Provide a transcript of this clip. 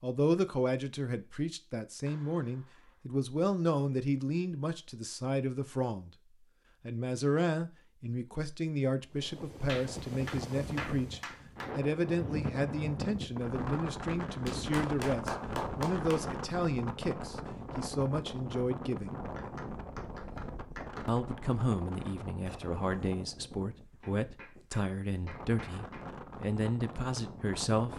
Although the coadjutor had preached that same morning, it was well known that he leaned much to the side of the Fronde. And Mazarin, in requesting the Archbishop of Paris to make his nephew preach, had evidently had the intention of administering to Monsieur de Retz one of those Italian kicks he so much enjoyed giving. Al would come home in the evening after a hard day's sport, wet, tired, and dirty, and then deposit herself